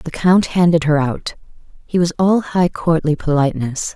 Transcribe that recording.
The Count handed her out. He was all high courtly politeness.